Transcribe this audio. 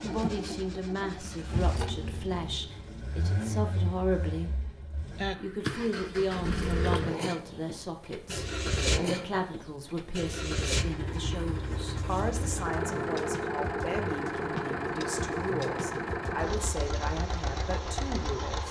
The body seemed a mass of ruptured flesh. It had suffered horribly. You could feel that the arms no longer held to their sockets, and the clavicles were piercing the skin of the shoulders. As far as the science of what is called begging can be reduced to rules, I would say that I have had but 2 rules.